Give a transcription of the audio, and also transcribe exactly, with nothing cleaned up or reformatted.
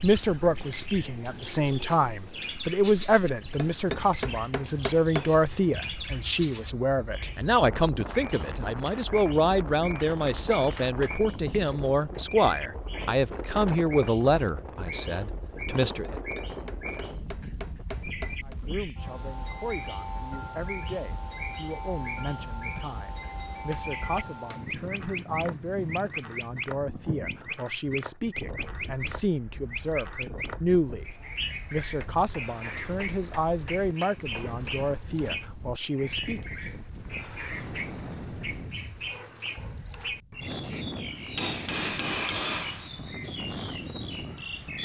Mister Brooke was speaking at the same time, but it was evident that Mister Casaubon was observing Dorothea, and she was aware of it. "And now I come to think of it, I might as well ride round there myself and report to him or Squire." "I have come here with a letter," I said, "to Mister My groom shall bring Corydon to you every day, if you will only mention the time." Mister Casaubon turned his eyes very markedly on Dorothea while she was speaking, and seemed to observe her newly. Mister Casaubon turned his eyes very markedly on Dorothea while she was speaking.